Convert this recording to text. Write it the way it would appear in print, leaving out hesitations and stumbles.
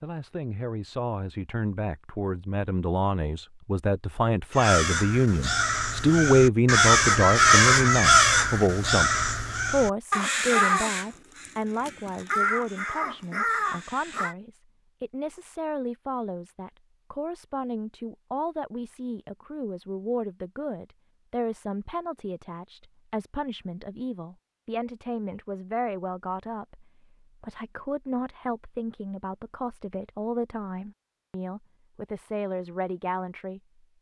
The last thing Harry saw as he turned back towards Madame Delaunay's was that defiant flag of the Union, still waving above the dark and living night of Old Summer. For since good and bad, and likewise reward and punishment, are contraries, it necessarily follows that, corresponding to all that we see accrue as reward of the good, there is some penalty attached as punishment of evil. The entertainment was very well got up, but I could not help thinking about the cost of it all the time. With a sailor's ready gallantry,